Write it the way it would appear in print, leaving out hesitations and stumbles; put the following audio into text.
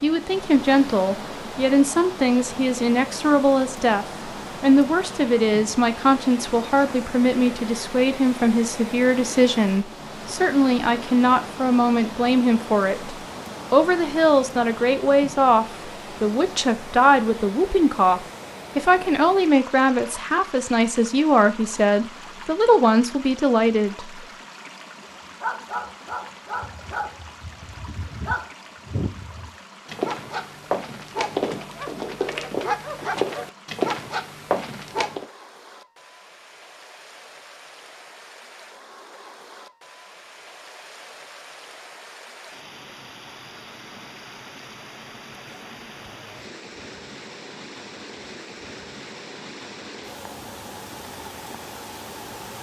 You would think him gentle, yet in some things he is inexorable as death, and the worst of it is, my conscience will hardly permit me to dissuade him from his severe decision. Certainly I cannot for a moment blame him for it. Over the hills, not a great ways off, the woodchuck died with the whooping cough. "If I can only make rabbits half as nice as you are," he said, "the little ones will be delighted."